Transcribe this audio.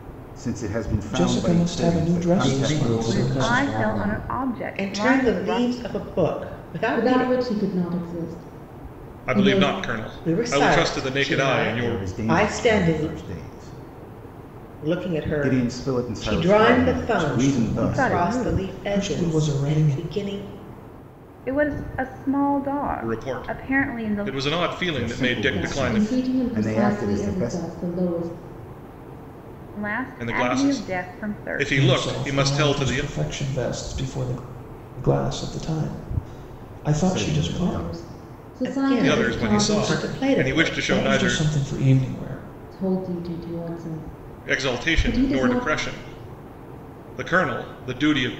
Since it has been found Jessica must have a new dress. I fell on an object and turned the leaves of a book without which he could not exist. I believe not, Colonel. I will trust to the naked eye and your... I standing, looking at her. She drawing the thumbs across the leaf edges and beginning. It was a small dog. A report. Apparently in the... It was an odd feeling that made Dick decline the... And they acted as the best... Last and the glasses. Of death from thirst. If he looked, he must tell to the infection vests before the glass at the time. I thought she just bought the others when he saw her, and he wished to show neither something for evening wear. Exaltation nor depression. The Colonel, the duty of